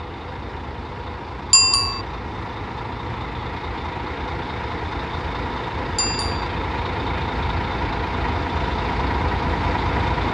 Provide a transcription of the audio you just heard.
(no speech)